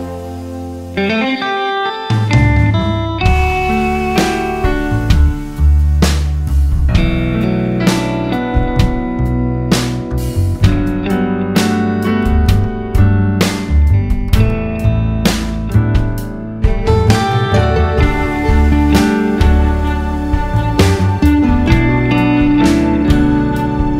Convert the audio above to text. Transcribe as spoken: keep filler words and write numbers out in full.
(no speech)